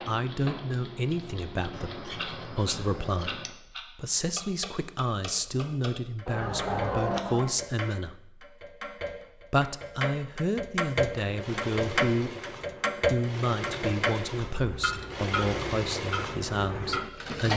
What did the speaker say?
"I don't know anything about them," was the reply; but Cecily's quick eyes still noted embarrassment in both voice and manner. "But I heard the other day of a girl who might be wanting a post," held more closely in his arms, and